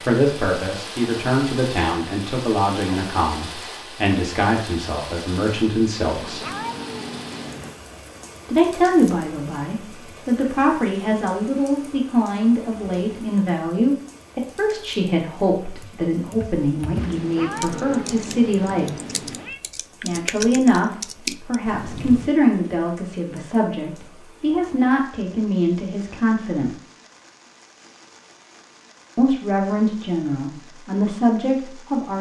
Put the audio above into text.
For this purpose, he returned to the town and took a lodging in a khan, and disguised himself as a merchant in silks. Did I tell you, by the by, that the property has a little declined of late in value? At first she had hoped that an opening might be made for her to city life. Naturally enough, perhaps considering the delicacy of the subject, he has not taken me into his confidence. Most Reverend General, on the subject of